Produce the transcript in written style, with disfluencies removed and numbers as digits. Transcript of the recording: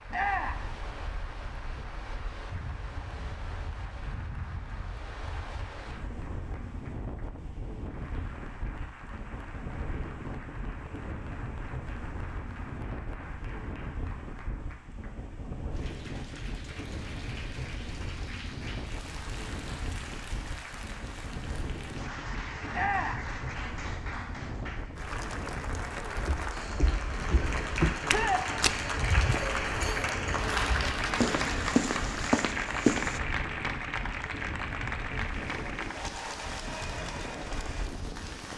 (no speech)